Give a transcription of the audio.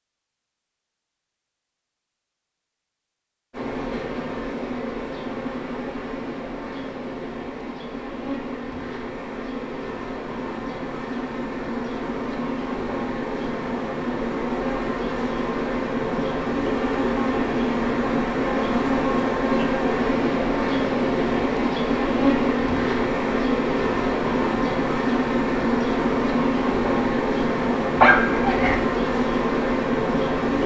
(no speech)